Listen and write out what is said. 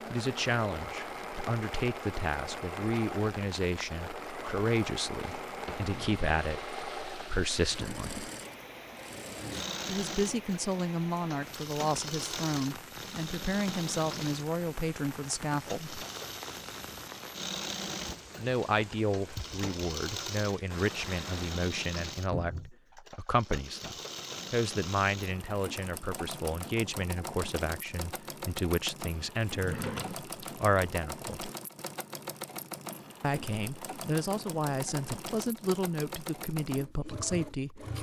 It is a challenge to undertake the task of reorganization courageously and to keep at it persistently. He was busy consoling a monarch for the loss of his throne and preparing himself and his royal patron for the scaffold. No ideal reward, no enrichment of emotion and intellect accompanies them. Those that mind an intelligent or purposeful engagement in a course of action into which things enter are identical. I came. That is also why I sent a pleasant little note to the Committee of Public Safety,